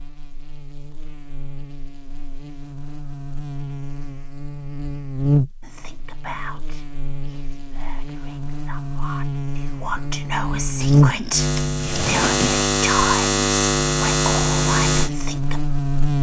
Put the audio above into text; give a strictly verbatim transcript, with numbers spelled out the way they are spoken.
Think about is murdering someone. Do you want to know a secret? There are many times when all I can think